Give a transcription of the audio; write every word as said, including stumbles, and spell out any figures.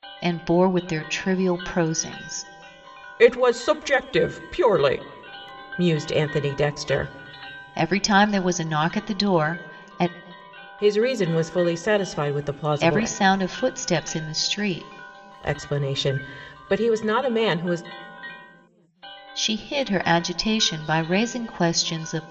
and bore with their trivial prosings. It was subjective, purely, mused Anthony Dexter. Every time there was a knock at the door, and his reason was fully satisfied with the plausible every sound of footsteps in the street. Explanation. But he was not a man who was... She hid her agitation by raising questions of